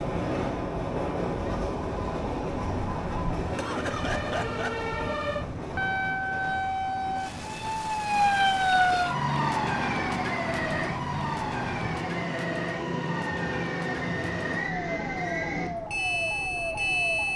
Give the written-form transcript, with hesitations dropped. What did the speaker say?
(no speech)